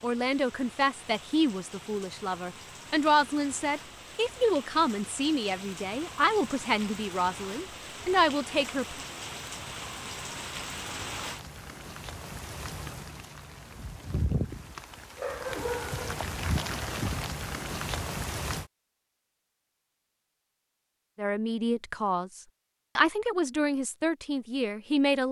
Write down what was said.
Orlando confessed that he was the foolish lover, and Rosalind said, "If you will come and see me every day, I will pretend to be Rosalind, and I will take her..." Their immediate cause. I think it was during his 13th year he made a